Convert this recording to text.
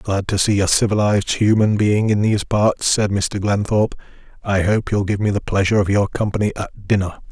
"Glad to see a civilized human being in these parts," said Mr. Glenthorpe. "I hope you'll give me the pleasure of your company at dinner."